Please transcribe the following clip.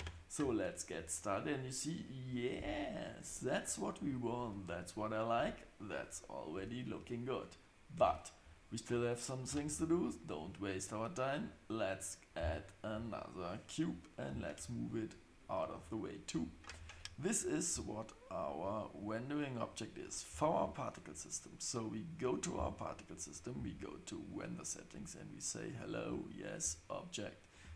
So let's get started, and you see, yes, that's what we want, that's what I like, that's already looking good. But we still have some things to do, don't waste our time. Let's add another cube and let's move it out of the way too. This is what our rendering object is for our particle system. So we go to our particle system, we go to render settings and we say hello, yes, object.